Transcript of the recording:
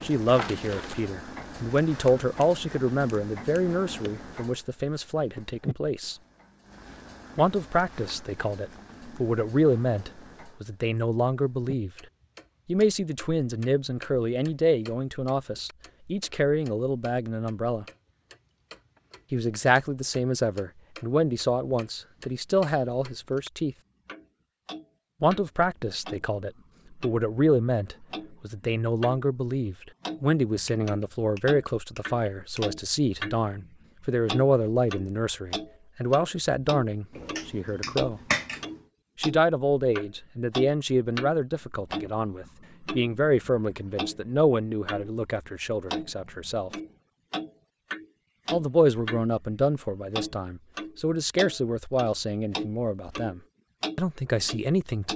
She loved to hear of Peter, and Wendy told her all she could remember in the very nursery from which the famous flight had taken place. Want of practice, they called it, but what it really meant was that they no longer believed. You may see the twins and Nibs and Curly any day going to an office, each carrying a little bag and an umbrella. He was exactly the same as ever, and Wendy saw at once that he still had all his first teeth. Want of practice, they called it, but what it really meant was that they no longer believed. Wendy was sitting on the floor very close to the fire so as to see to darn, for there was no other light in the nursery, and while she sat darning, she heard a crow. She died of old age, and at the end she had been rather difficult to get on with, being very firmly convinced that no one knew how to look after children except herself. All the boys were grown up and done for by this time, so it is scarcely worthwhile saying anything more about them. I don't think I see anything to